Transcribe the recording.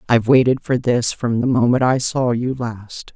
I've waited for this from the moment I saw you last.